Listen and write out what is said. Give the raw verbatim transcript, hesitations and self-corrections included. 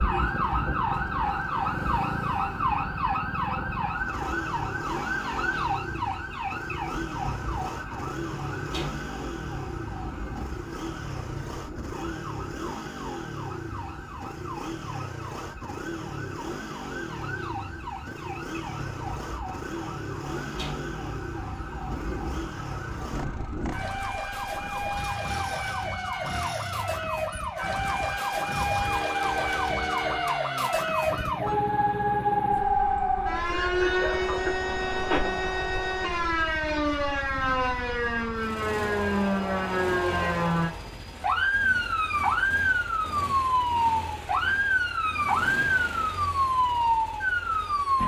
(no speech)